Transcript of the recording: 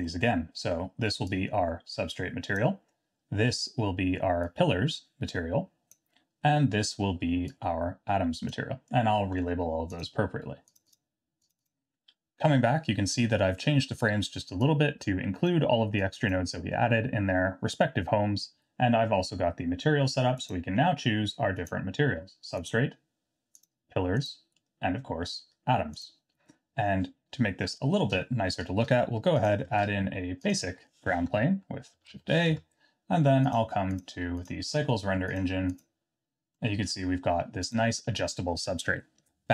these again. So this will be our substrate material. This will be our pillars material. And this will be our atoms material. And I'll relabel all of those appropriately. Coming back, you can see that I've changed the frames just a little bit to include all of the extra nodes that we added in their respective homes. And I've also got the material set up so we can now choose our different materials: substrate, pillars, and of course, atoms. And to make this a little bit nicer to look at, we'll go ahead, add in a basic ground plane with Shift-A, and then I'll come to the Cycles render engine. And you can see we've got this nice adjustable substrate.